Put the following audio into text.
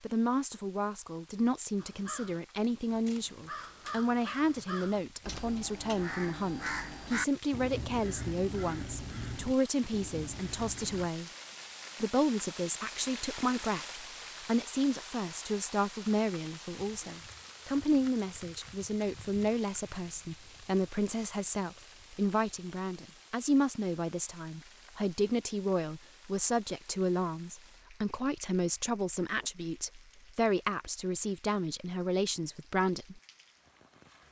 but the masterful rascal did not seem to consider it anything unusual, and when I handed him the note upon his return from the hunt, he simply read it carelessly over once, tore it in pieces, and tossed it away. The boldness of this actually took my breath, and it seemed at first to have startled Mary a little also. Accompanying the message was a note from no less a person than the Princess herself, inviting Brandon. As you must know by this time, her dignity royal was subject to alarms, and quite her most troublesome attribute, very apt to receive damage in her relations with Brandon.